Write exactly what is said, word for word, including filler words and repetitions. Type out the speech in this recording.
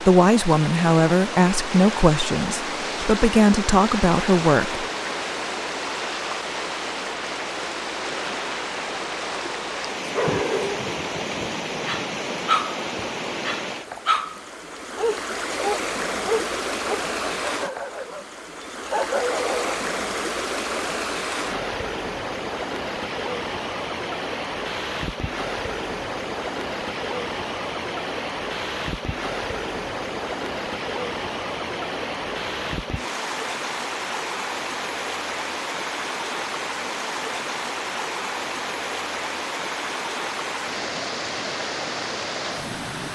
The wise woman, however, asked no questions, but began to talk about her work.